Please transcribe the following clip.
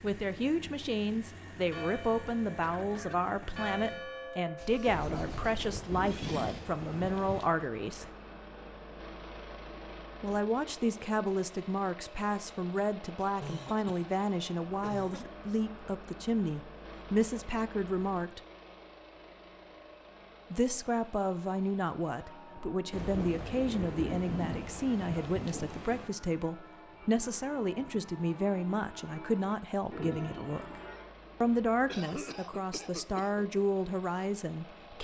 With their huge machines, they rip open the bowels of our planet and dig out our precious lifeblood from the mineral arteries. While I watch these Kabbalistic marks pass from red to black and finally vanish in a wild leap up the chimney, Mrs. Packard remarked, "This scrap of I knew not what, but which had been the occasion of the enigmatic scene I had witnessed at the breakfast table, necessarily interested me very much, and I could not help giving it a look." From the darkness across the star-jeweled horizon